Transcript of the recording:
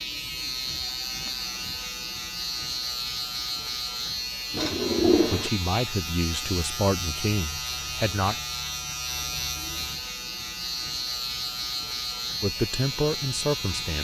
which he might have used to a Spartan king, had not. With the temper and circumstance